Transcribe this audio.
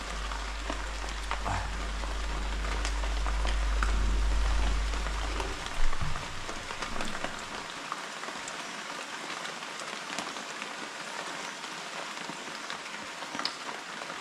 (no speech)